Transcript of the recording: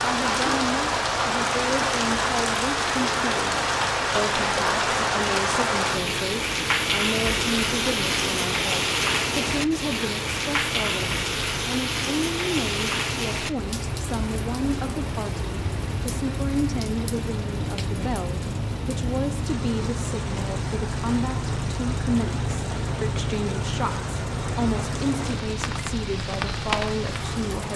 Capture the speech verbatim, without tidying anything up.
ajudando a vocês em causas principais. Open taps on their circumstances and their communications in our head. The dreams have been expressed already, and it only remains to appoint some one of the party to superintend the ringing of the bell, which was to be the signal for the combat to commence. For exchange of shots, almost instantly succeeded by the falling of two